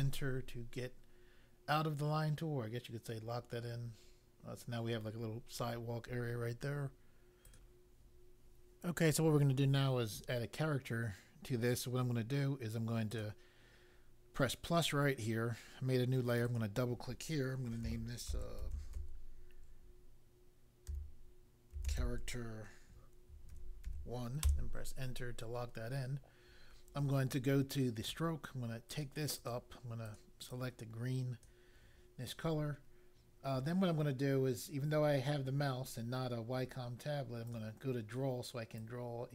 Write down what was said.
enter to get out of the line tool, or I guess you could say lock that in. So now we have like a little sidewalk area right there. Okay, so what we're going to do now is add a character to this. So what I'm going to do is I'm going to press plus right here. I made a new layer. I'm going to double click here. I'm going to name this character 1 and press enter to lock that in. I'm going to go to the stroke. I'm going to take this up. I'm going to select the green, this color. Then what I'm going to do is, even though I have the mouse and not a Wacom tablet, I'm going to go to draw so I can draw